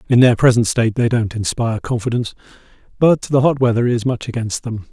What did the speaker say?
In their present state they don't inspire confidence, but the hot weather is much against them.